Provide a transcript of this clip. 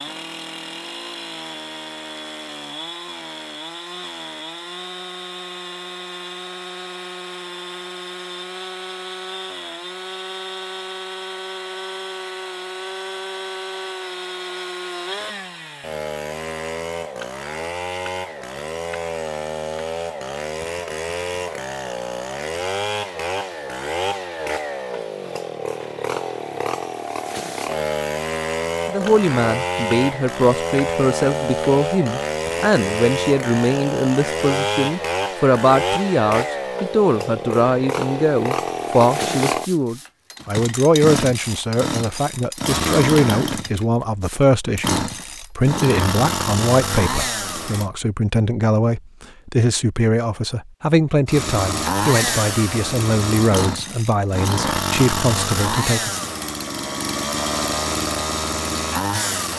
The holy man bade her prostrate herself before him, and when she had remained in this position for about 3 hours, he told her to rise and go, for she was cured. I would draw your attention, sir, to the fact that this treasury note is one of the first issue, printed in black on white paper, remarked Superintendent Galloway to his superior officer. Having plenty of time, he went by devious and lonely roads and by-lanes, Chief Constable to take